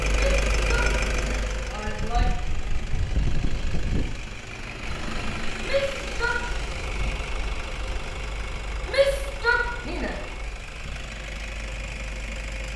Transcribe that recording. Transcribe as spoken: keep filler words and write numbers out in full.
(no speech)